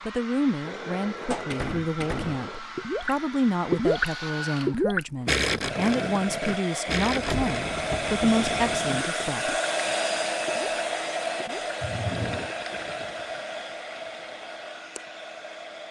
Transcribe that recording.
But the rumor ran quickly through the whole camp, probably not without Pepperell's own encouragement, and at once produced not a panic, but the most excellent effect.